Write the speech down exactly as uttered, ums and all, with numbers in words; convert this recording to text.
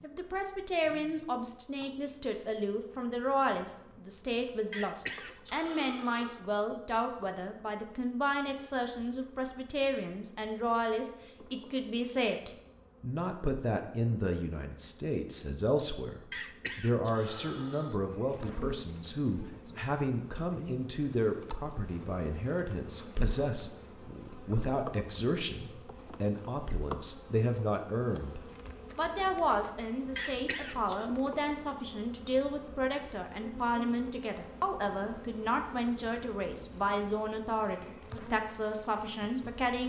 If the Presbyterians obstinately stood aloof from the Royalists, the state was lost, and men might well doubt whether, by the combined exertions of Presbyterians and Royalists, it could be saved. Not but that in the United States, as elsewhere, there are a certain number of wealthy persons who, having come into their property by inheritance, possess, without exertion and opulence they have not earned. But there was in the state a power more than sufficient to deal with Protector and Parliament together, however, could not venture to raise, by his own authority, taxes sufficient for carrying